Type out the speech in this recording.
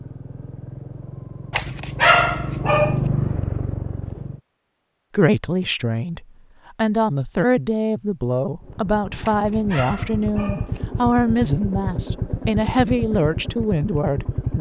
Greatly strained, and on the third day of the blow, about 5 in the afternoon, our mizzen mast, in a heavy lurch to windward,